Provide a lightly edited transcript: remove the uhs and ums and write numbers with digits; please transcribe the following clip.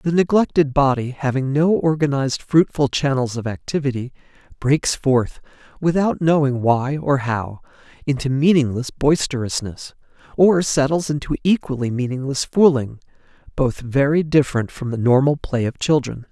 The neglected body, having no organized fruitful channels of activity, breaks forth, without knowing why or how, into meaningless boisterousness, or settles into equally meaningless fooling, both very different from the normal play of children.